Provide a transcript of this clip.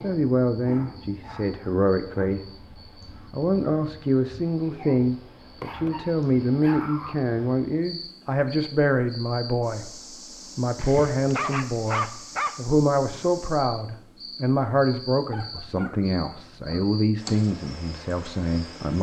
"Very well then," she said heroically. "I won't ask you a single thing, but you'll tell me the minute you can, won't you?" "I have just buried my boy, my poor handsome boy, of whom I was so proud, and my heart is broken." Or something else. Say all these things and himself saying,